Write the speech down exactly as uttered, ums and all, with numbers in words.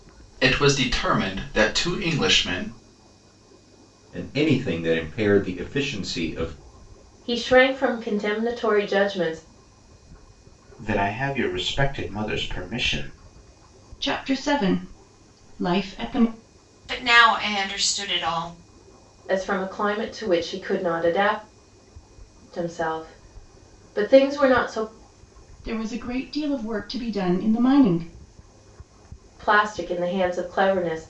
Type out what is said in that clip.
It was determined that two Englishmen and anything that impaired the efficiency of... He shrank from condemnatory judgments. That I have your respected mother's permission. Chapter seven. Life at the... But now I understood it all. As from a climate to which he could not adapt himself. But things were not so... There was a great deal of work to be done in the mining. Plastic in the hands of cleverness.